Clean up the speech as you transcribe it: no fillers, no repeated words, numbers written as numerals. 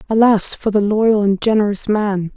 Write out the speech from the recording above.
Alas for the loyal and generous man!